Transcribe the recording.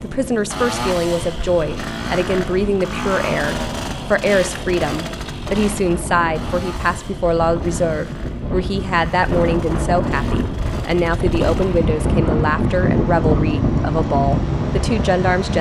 The prisoner's first feeling was of joy at again breathing the pure air, for air is freedom. But he soon sighed, for he passed before La Reserve, where he had that morning been so happy, and now through the open windows came the laughter and revelry of a ball. The two gendarmes